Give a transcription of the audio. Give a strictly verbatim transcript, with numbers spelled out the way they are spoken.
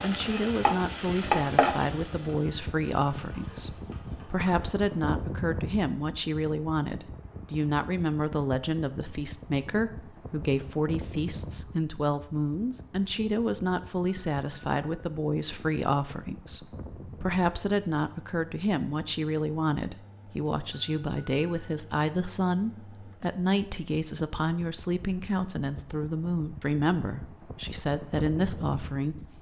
Conchita was not fully satisfied with the boy's free offerings. Perhaps it had not occurred to him what she really wanted. Do you not remember the legend of the feast maker, who gave forty feasts in twelve moons? Conchita was not fully satisfied with the boy's free offerings. Perhaps it had not occurred to him what she really wanted. He watches you by day with his eye the sun. At night he gazes upon your sleeping countenance through the moon. Remember, she said, that in this offering